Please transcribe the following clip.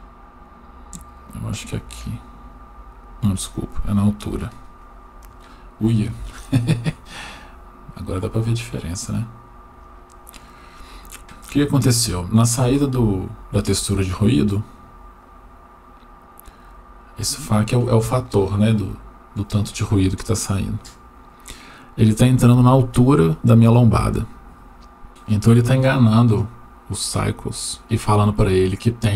Eu acho que é aqui. Não, desculpa, é na altura. Uia. Agora dá pra ver a diferença, né? O que aconteceu? Na saída da textura de ruído, esse FAC é o fator, né, do tanto de ruído que está saindo. Ele está entrando na altura da minha lombada. Então ele está enganando os cycles e falando para ele que tem